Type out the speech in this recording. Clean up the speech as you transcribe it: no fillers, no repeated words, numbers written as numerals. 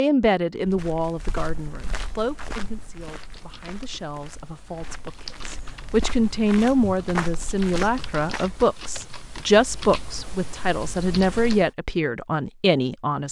embedded in the wall of the garden room, cloaked and concealed behind the shelves of a false bookcase, which contained no more than the simulacra of books. Just books with titles that had never yet appeared on any honest